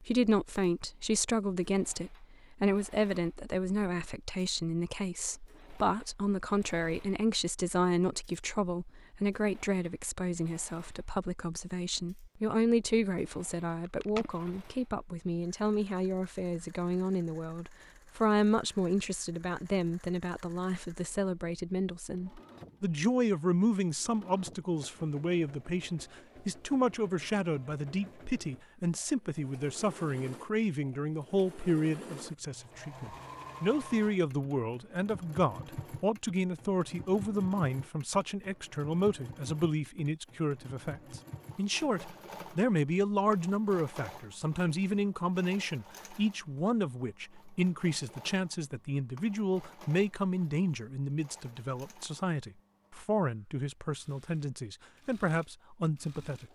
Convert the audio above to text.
She did not faint, she struggled against it, and it was evident that there was no affectation in the case, but, on the contrary, an anxious desire not to give trouble, and a great dread of exposing herself to public observation. "You're only too grateful," said I, "but walk on, keep up with me, and tell me how your affairs are going on in the world, for I am much more interested about them than about the life of the celebrated Mendelssohn." The joy of removing some obstacles from the way of the patients is too much overshadowed by the deep pity and sympathy with their suffering and craving during the whole period of successive treatment. No theory of the world and of God ought to gain authority over the mind from such an external motive as a belief in its curative effects. In short, there may be a large number of factors, sometimes even in combination, each one of which increases the chances that the individual may come in danger in the midst of developed society, foreign to his personal tendencies, and perhaps unsympathetic